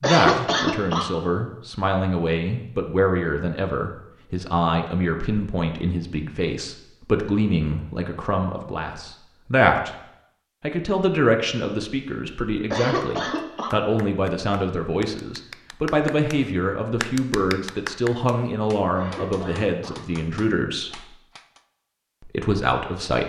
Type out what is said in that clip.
"That," returned Silver, smiling away, but warier than ever, his eye a mere pinpoint in his big face, but gleaming like a crumb of glass. "That." I could tell the direction of the speakers pretty exactly, not only by the sound of their voices, but by the behavior of the few birds that still hung in alarm above the heads of the intruders. It was out of sight.